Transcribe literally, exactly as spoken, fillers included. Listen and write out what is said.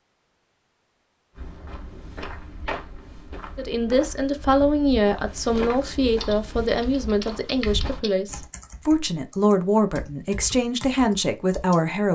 He acted in this and the following year at Somnol Theatre for the amusement of the English populace. Fortunate Lord Warburton exchanged a handshake with our heroine.